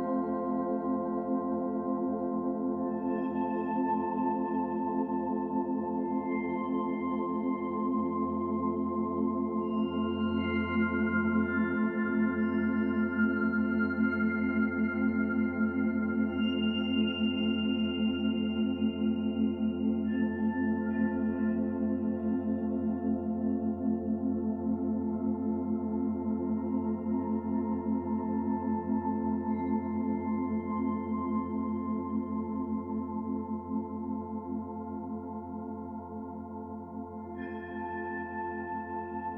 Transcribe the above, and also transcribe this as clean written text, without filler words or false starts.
(no speech)